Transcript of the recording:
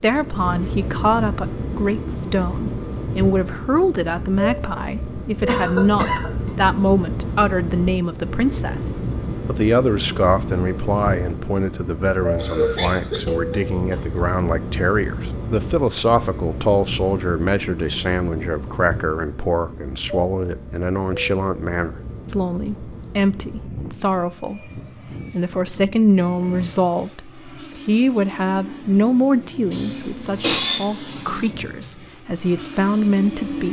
Thereupon he caught up a great stone, and would have hurled it at the magpie if it had not that moment uttered the name of the princess. But the others scoffed in reply and pointed to the veterans on the flanks who were digging at the ground like terriers. The philosophical tall soldier measured a sandwich of cracker and pork and swallowed it in a nonchalant manner. It's lonely, empty, sorrowful, and the forsaken gnome resolved he would have no more dealings with such false creatures as he had found men to be.